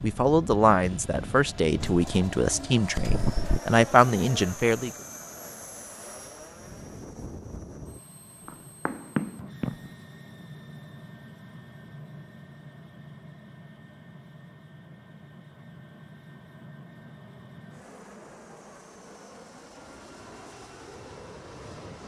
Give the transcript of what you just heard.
We followed the lines that first day till we came to a steam train, and I found the engine fairly good.